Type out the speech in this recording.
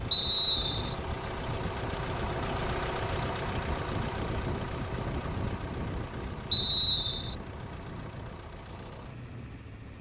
(no speech)